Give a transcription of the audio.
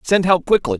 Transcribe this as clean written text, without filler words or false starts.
Send help quickly.